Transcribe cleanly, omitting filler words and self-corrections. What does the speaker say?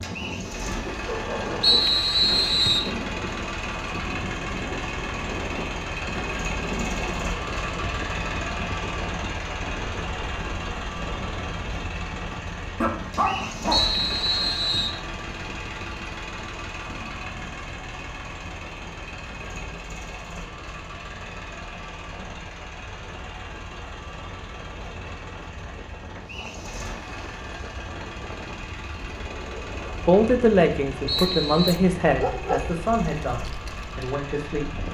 Folded the leggings and put them under his head as the sun had done, and went to sleep.